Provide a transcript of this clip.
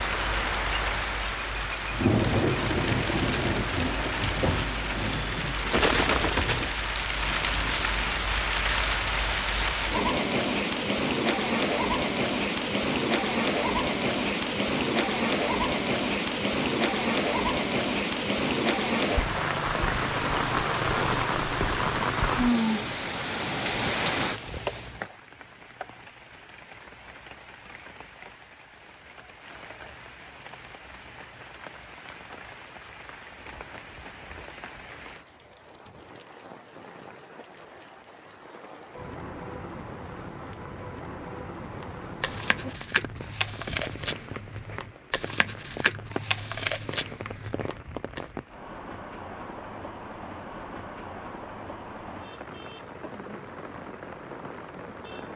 (no speech)